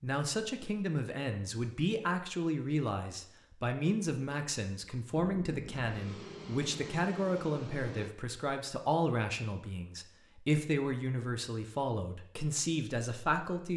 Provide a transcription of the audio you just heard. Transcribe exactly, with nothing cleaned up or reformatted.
Now such a kingdom of ends would be actually realized by means of maxims conforming to the canon which the categorical imperative prescribes to all rational beings, if they were universally followed, conceived as a faculty